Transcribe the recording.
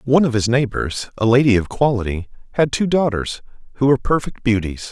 One of his neighbors, a lady of quality, had 2 daughters who were perfect beauties.